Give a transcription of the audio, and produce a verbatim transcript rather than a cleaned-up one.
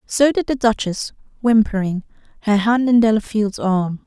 So did the Duchess, whimpering, her hand in Delafield's arm.